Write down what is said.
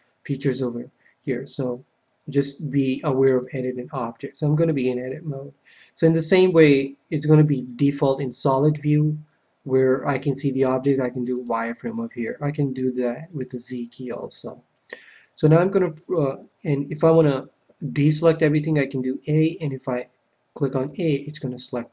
features over here. So just be aware of edit an object. So I'm going to be in edit mode. So in the same way, it's going to be default in solid view, where I can see the object. I can do wireframe over here. I can do that with the Z key also. So now I'm going to, and if I want to deselect everything, I can do A, and if I click on A, it's going to select